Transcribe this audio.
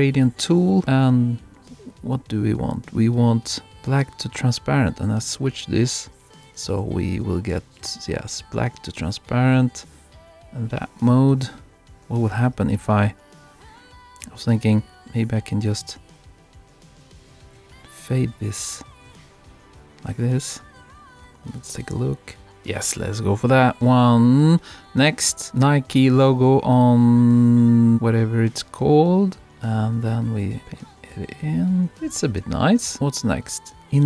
Gradient tool, and what do we want? We want black to transparent, and I switch this so we will get, yes, black to transparent. And that mode, what will happen if I was thinking maybe I can just fade this like this. Let's take a look. Yes, let's go for that one. Next, Nike logo on whatever it's called, and then we paint it in. It's a bit nice. What's next?